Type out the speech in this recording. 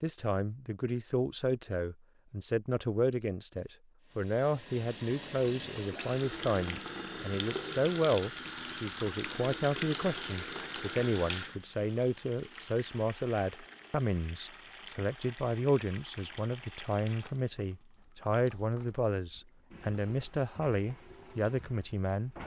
This time the goody thought so too, and said not a word against it, for now he had new clothes of the finest kind, and he looked so well, he thought it quite out of the question that anyone could say no to so smart a lad. Cummins, selected by the audience as one of the tying committee, tied one of the brothers, and a Mr. Hully, the other committee man,